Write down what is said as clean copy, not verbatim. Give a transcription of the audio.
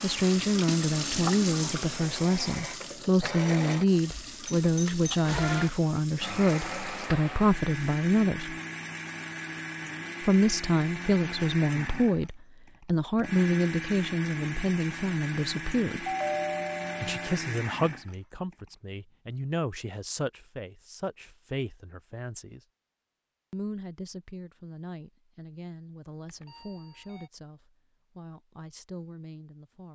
The stranger learned about 20 words at the first lesson. Most of them, indeed, were those which I had before understood, but I profited by the others. From this time Felix was more employed, and the heart-moving indications of impending famine disappeared. And she kisses and hugs me, comforts me, and you know she has such faith in her fancies. The moon had disappeared from the night, and again, with a lesson form, showed itself, while I still remained in the forest.